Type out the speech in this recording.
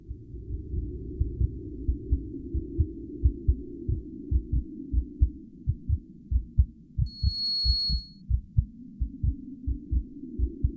(no speech)